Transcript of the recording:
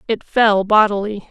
It fell bodily.